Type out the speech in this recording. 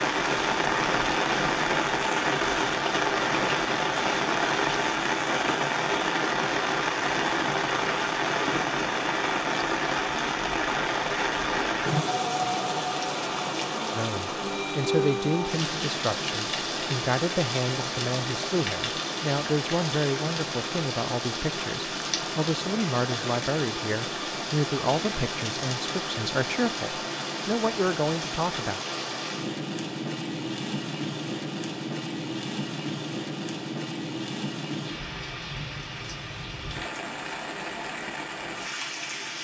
And so they doomed him to destruction and guided the hand of the man who slew him. Now, there's one very wonderful thing about all these pictures. Although so many martyrs lie buried here, nearly all the pictures and inscriptions are cheerful. Know what you are going to talk about.